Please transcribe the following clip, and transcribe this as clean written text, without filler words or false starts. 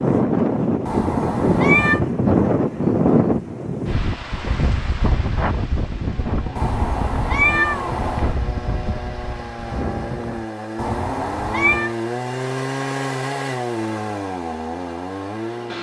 (no speech)